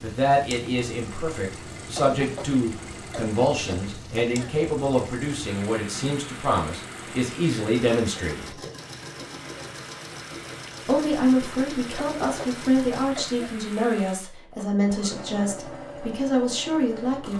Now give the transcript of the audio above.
that it is imperfect, subject to convulsions, and incapable of producing what it seems to promise, is easily demonstrated. Only I'm afraid we cannot ask your friend the Archdeacon to marry us, as I meant to suggest, because I was sure you'd like it.